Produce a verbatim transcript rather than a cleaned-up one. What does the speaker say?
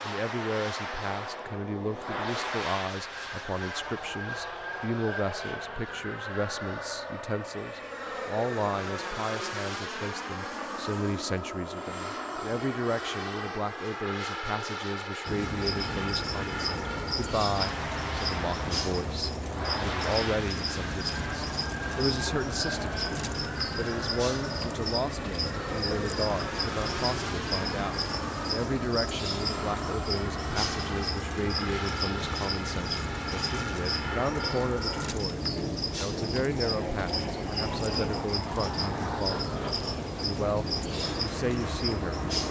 and everywhere as he passed, Kennedy looked with wistful eyes upon inscriptions, funeral vessels, pictures, vestments, utensils, all lying as pious hands had placed them so many centuries ago. In every direction were the black openings of passages which radiated from his comments. "Goodbye," said the mocking voice, and it was already at some distance. There was a certain system to it, but it was one which a lost man, even in the dark, could not possibly find out. In every direction were the black openings of passages which radiated from his common sense. What good is it? Round the corner of the trattoria. Now it's a very narrow path, so perhaps I'd better go in front, and you can follow. And well, you say you've seen her.